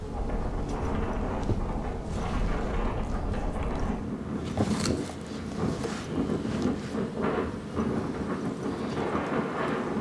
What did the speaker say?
(no speech)